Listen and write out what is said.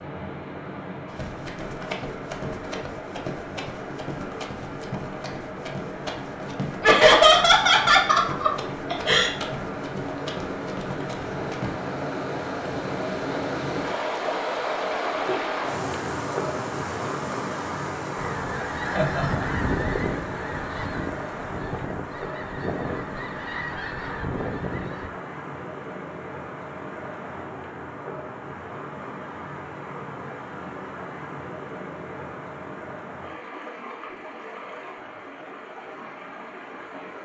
(no speech)